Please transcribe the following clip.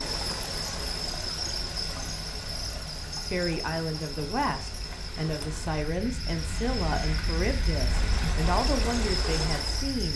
Fairy Island of the West, and of the Sirens and Scylla and Charybdis, and all the wonders they had seen,